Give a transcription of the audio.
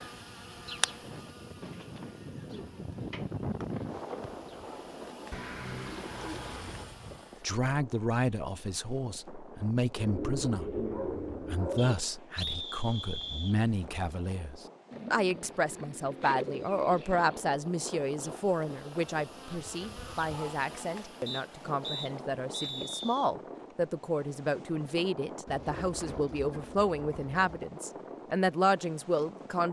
Drag the rider off his horse and make him prisoner. And thus had he conquered many cavaliers. I expressed myself badly, or perhaps as Monsieur is a foreigner, which I perceived by his accent, and not to comprehend that our city is small, that the court is about to invade it, that the houses will be overflowing with inhabitants, and that lodgings will